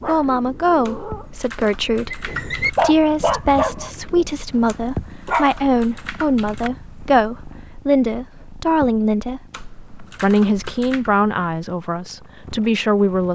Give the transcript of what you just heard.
"Go, mamma, go," said Gertrude. "Dearest, best, sweetest mother, my own, own mother, go. Linda, darling Linda." Running his keen brown eyes over us to be sure we were